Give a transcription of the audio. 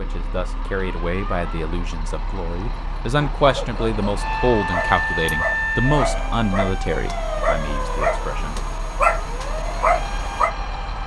which is thus carried away by the illusions of glory, is unquestionably the most cold and calculating, the most unmilitary, if I may use the expression.